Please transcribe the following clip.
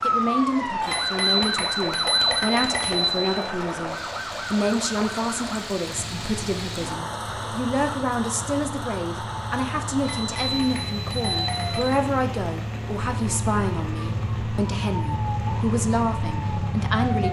It remained in the pocket for a moment or two, when out it came for another perusal, and then she unfastened her bodice and put it in her bosom. You lurk around as still as the grave, and I have to look into every nook and corner, wherever I go, or have you spying on me. And to Henry, who was laughing and angrily